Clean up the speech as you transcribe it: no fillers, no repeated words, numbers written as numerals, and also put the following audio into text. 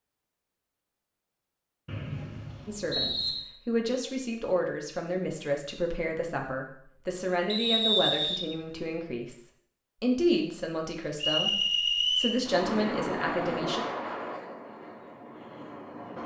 Servants, who had just received orders from their mistress to prepare the supper, the serenity of the weather continuing to increase. "Indeed," said Monte Cristo, "so this gentleman is an academician?"